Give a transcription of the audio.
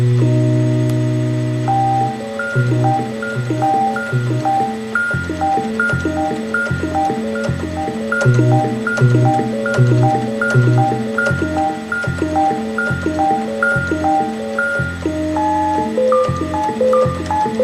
(no speech)